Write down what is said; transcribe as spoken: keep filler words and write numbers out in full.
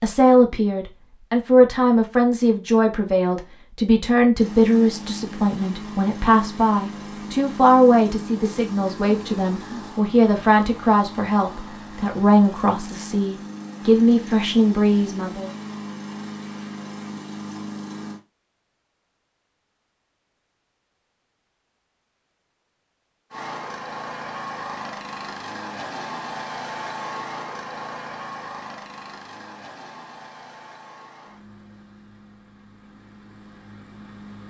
A sail appeared, and for a time a frenzy of joy prevailed, to be turned to bitterest disappointment when it passed by, too far away to see the signals waved to them or hear the frantic cries for help that rang across the sea. "Give me freshening breeze, mother."